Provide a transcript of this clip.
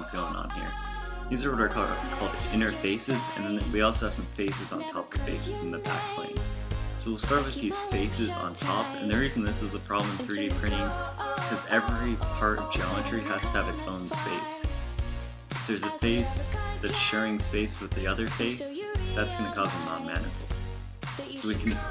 what's going on here. These are what are called interfaces, and then we also have some faces on top of faces in the back plane. So we'll start with these faces on top, and the reason this is a problem in 3D printing is because every part of geometry has to have its own space. If there's a face that's sharing space with the other face, that's going to cause a non-manifold. So we can